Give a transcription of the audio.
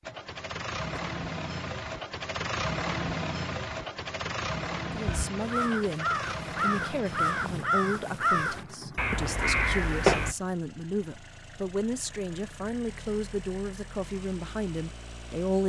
I am smuggling you in the character of an old acquaintance. Just this curious and silent maneuver. But when the stranger finally closed the door of the coffee room behind him, they all